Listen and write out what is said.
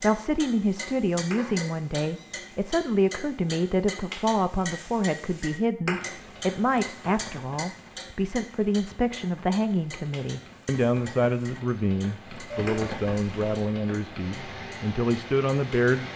While sitting in his studio musing one day, it suddenly occurred to me that if the flaw upon the forehead could be hidden, it might, after all, be sent for the inspection of the hanging committee. Down the side of the ravine, the little stones rattling under his feet, until he stood on the bared